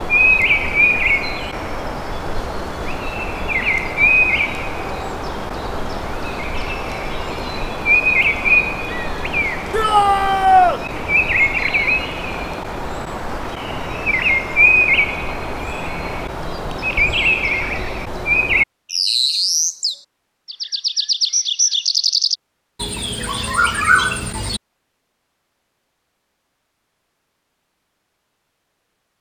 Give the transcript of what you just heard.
(no speech)